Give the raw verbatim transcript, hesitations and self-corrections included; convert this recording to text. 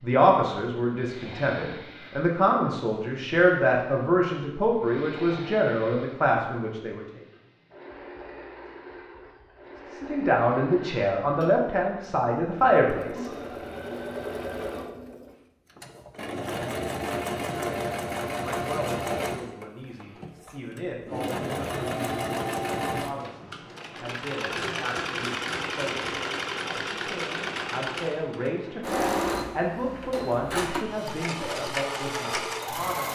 The officers were discontented, and the common soldiers shared that aversion to popery which was general in the class from which they were taken. Sitting down in the chair on the left-hand side of the fireplace. Uneasy, even if all Althea raised her hand and looked for one who should have been there, but was not.